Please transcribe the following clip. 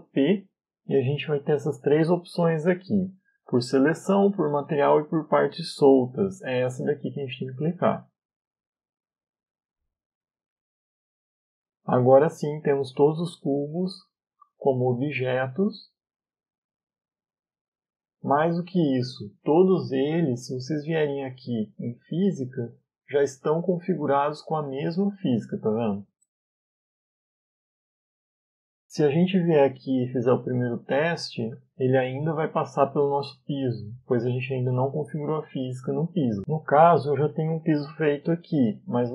P, e a gente vai ter essas 3 opções aqui. Por seleção, por material e por partes soltas. É essa daqui que a gente tem que clicar. Agora sim, temos todos os cubos como objetos. Mais do que isso, todos eles, se vocês vierem aqui em física, já estão configurados com a mesma física, tá vendo? Se a gente vier aqui e fizer o primeiro teste, ele ainda vai passar pelo nosso piso, pois a gente ainda não configurou a física no piso. No caso, eu já tenho um piso feito aqui, mas